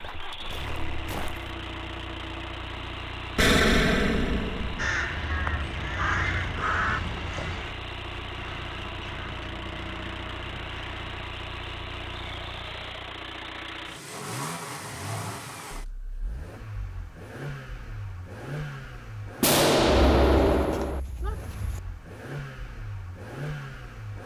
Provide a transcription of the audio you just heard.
(no speech)